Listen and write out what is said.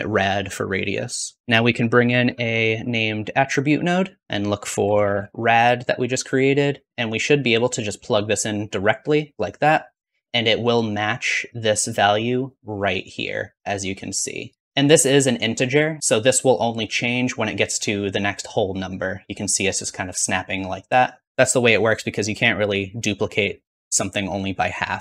rad for radius. Now we can bring in a named attribute node and look for rad that we just created, and we should be able to just plug this in directly like that, and it will match this value right here, as you can see. And this is an integer, so this will only change when it gets to the next whole number. You can see it's just kind of snapping like that. That's the way it works because you can't really duplicate something only by half.